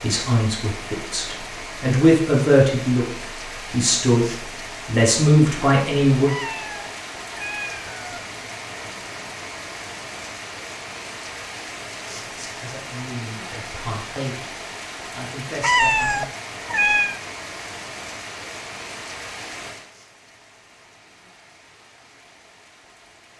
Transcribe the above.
His eyes were fixed, and with averted look he stood, less moved by any word. I confess that